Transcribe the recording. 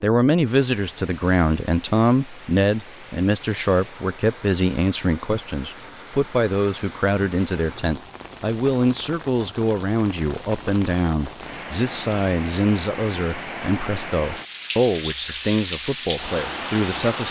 There were many visitors to the ground, and Tom, Ned, and Mr. Sharp were kept busy answering questions put by those who crowded into their tent. "I will in circles go around you, up and down, this side, then the other, and presto." Oh, which sustains a football player through the toughest